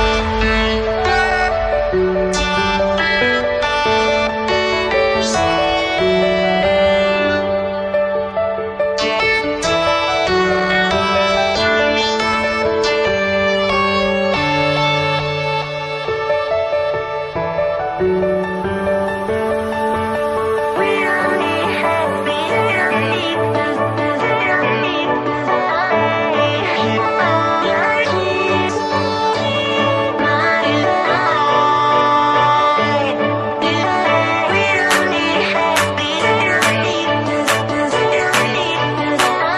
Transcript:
(no speech)